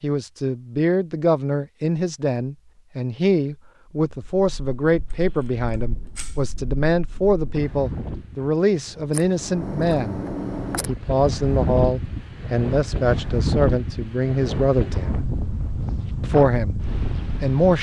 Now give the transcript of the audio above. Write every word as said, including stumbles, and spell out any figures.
He was to beard the governor in his den, and he, with the force of a great paper behind him, was to demand for the people the release of an innocent man. He paused in the hall and dispatched a servant to bring his brother to him, for him, and more